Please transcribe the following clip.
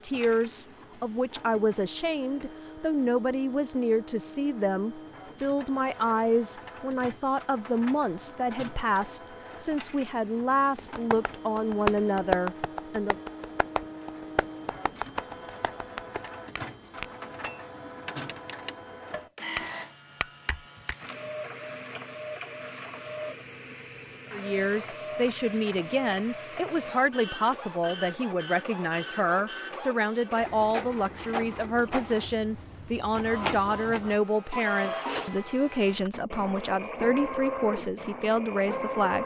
Tears, of which I was ashamed, though nobody was near to see them, filled my eyes when I thought of the months that had passed since we had last looked on one another, and of years they should meet again. It was hardly possible that he would recognize her, surrounded by all the luxuries of her position, the honored daughter of noble parents. The 2 occasions upon which out of 33 courses he failed to raise the flag